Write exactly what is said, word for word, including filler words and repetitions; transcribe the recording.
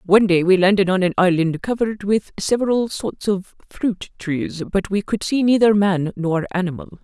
One day we landed on an island covered with several sorts of fruit trees, but we could see neither man nor animal.